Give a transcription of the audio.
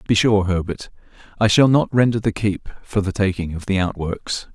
Be sure, Herbert, I shall not render the keep for the taking of the outworks.